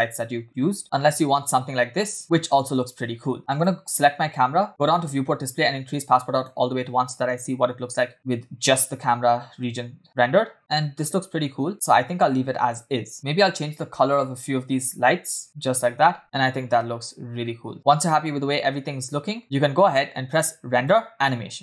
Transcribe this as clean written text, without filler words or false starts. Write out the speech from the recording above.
lights that you used, unless you want something like this, which also looks pretty cool. I'm going to select my camera, go down to viewport display and increase passport out all the way to 1 so that I see what it looks like with just the camera region rendered. And this looks pretty cool. So I think I'll leave it as is. Maybe I'll change the color of a few of these lights just like that. And I think that looks really cool. Once you're happy with the way everything's looking, you can go ahead and press render animation.